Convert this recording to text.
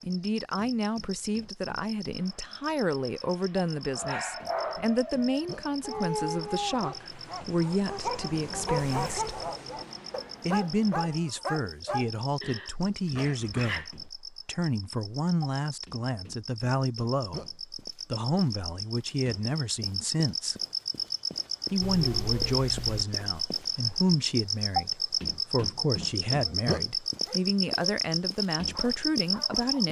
Indeed, I now perceived that I had entirely overdone the business, and that the main consequences of the shock were yet to be experienced. It had been by these firs he had halted 20 years ago, turning for one last glance at the valley below, the home valley which he had never seen since. He wondered where Joyce was now, and whom she had married, for of course she had married, leaving the other end of the match protruding about an